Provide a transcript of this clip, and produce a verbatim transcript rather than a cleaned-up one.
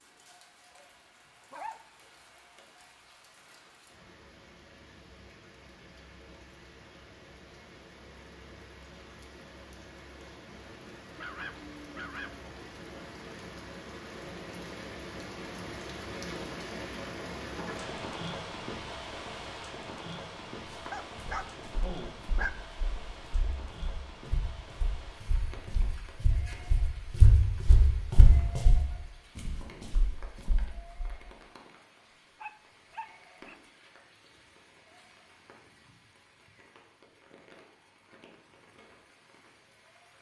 (no speech)